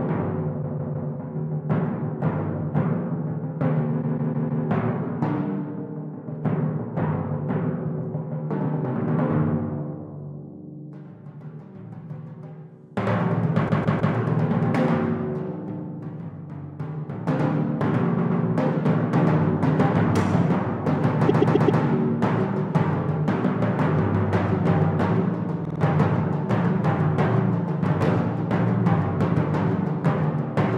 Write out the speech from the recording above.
(no speech)